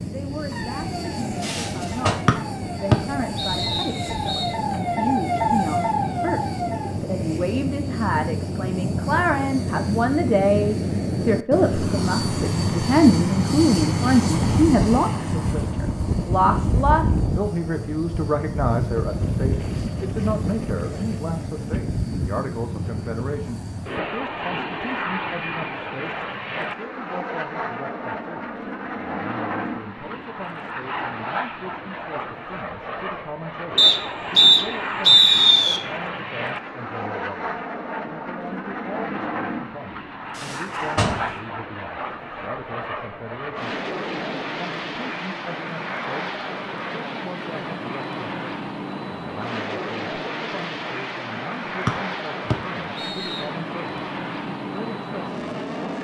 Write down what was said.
They were exactly then Clarence got excited and confused, first. Then he waved his hat, exclaiming, "Clarence has won the day." Sir Philip the Musket, his companions, including Thornton, he had lost his wager. Lost. Though he refused to recognize their attestation, it did not make her any less a state. The Articles of Confederation, the first constitution of the United States, assumed both levels of direct taxation, and imposed upon the states an amount which each was to furnish to the common treasury, to the great expenditures of armed defense and general weapons. It belonged to all the states in common, and these guarantees of the Articles. The Articles of Confederation, the constitution of the United States, assumed both levels of direct taxation, and allowing the states upon the states an amount which each was to furnish to the common treasury.